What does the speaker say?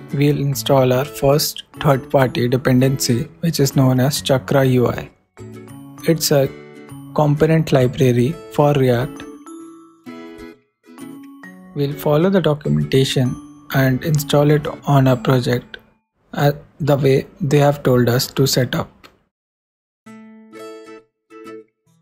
we'll install our first third-party dependency, which is known as Chakra UI. It's a component library for React. We'll follow the documentation and install it on our project the way they have told us to set up.